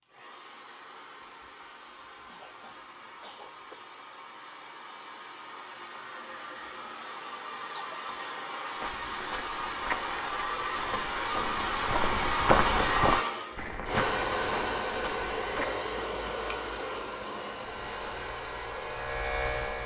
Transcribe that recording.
(no speech)